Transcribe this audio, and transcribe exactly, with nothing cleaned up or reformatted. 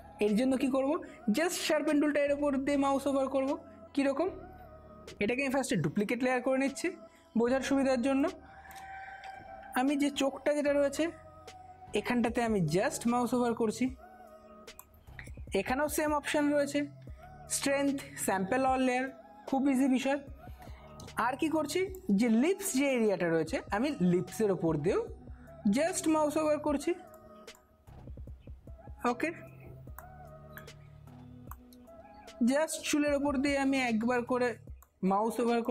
এর জন্য কি করব, জাস্ট শার্পেন টুলটা এর উপর দিয়ে মাউস ওভার করব। কীরকম, এটাকে আমি ফার্স্টে ডুপ্লিকেট লেয়ার করে নিচ্ছি বোঝার সুবিধার জন্য। আমি যে চোখটা যেটা রয়েছে এখানটাতে আমি জাস্ট মাউস ওভার করছি। এখানেও সেম অপশান রয়েছে, স্ট্রেংথ, স্যাম্পল অল লেয়ার, খুব ইজি বিষয়। আর কি করছি, যে লিপস যে এরিয়াটা রয়েছে আমি লিপসের ওপর দিয়েও জাস্ট মাউস ওভার করছি। ওকে, জাস্ট চুলের ওপর দিয়ে আমি একবার করে মাউস ওভার